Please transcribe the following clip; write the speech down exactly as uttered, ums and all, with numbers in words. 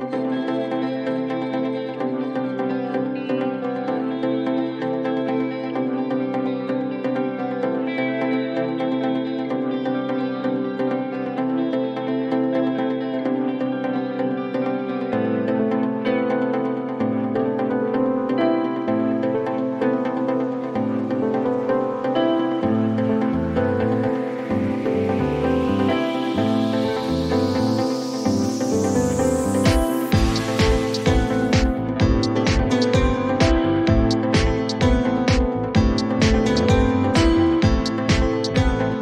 (no speech)